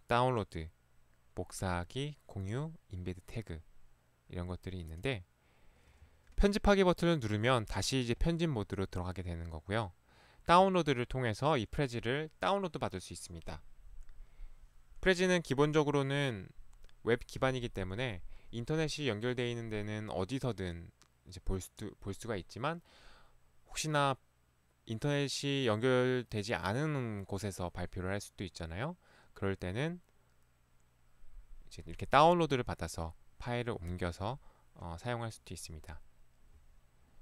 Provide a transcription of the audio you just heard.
다운로드, 복사하기, 공유, 인베드 태그 이런 것들이 있는데, 편집하기 버튼을 누르면 다시 이제 편집 모드로 들어가게 되는 거고요. 다운로드를 통해서 이 프레지를 다운로드 받을 수 있습니다. 프레지는 기본적으로는 웹 기반이기 때문에 인터넷이 연결되어 있는 데는 어디서든 이제 볼 수가 있지만, 혹시나 인터넷이 연결되지 않은 곳에서 발표를 할 수도 있잖아요. 그럴 때는 이제 이렇게 다운로드를 받아서 파일을 옮겨서 사용할 수도 있습니다.